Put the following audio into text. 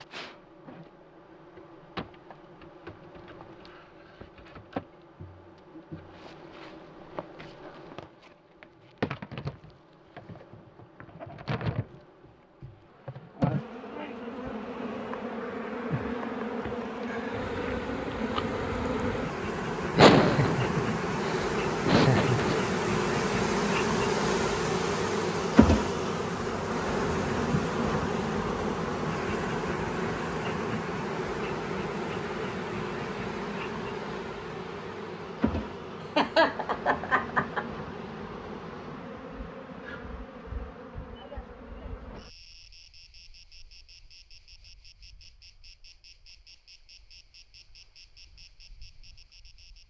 (no speech)